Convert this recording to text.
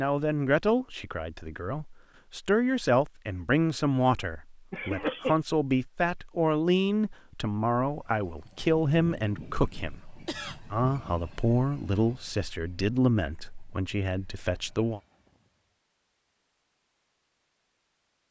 "Now then, Gretel," she cried to the girl, "stir yourself and bring some water. Let Hansel be fat or lean, to morrow I will kill him and cook him." Ah, how the poor little sister did lament when she had to fetch the water.